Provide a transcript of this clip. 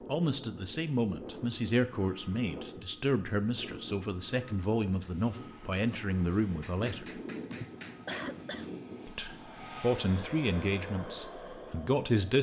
Almost at the same moment, Mrs. Eyrecourt's maid disturbed her mistress over the second volume of the novel by entering the room with a letter. Fought in 3 engagements and got his